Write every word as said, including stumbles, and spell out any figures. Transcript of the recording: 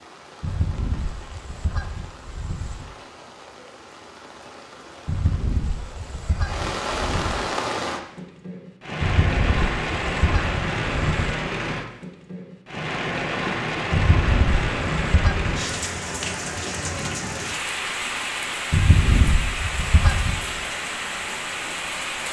(no speech)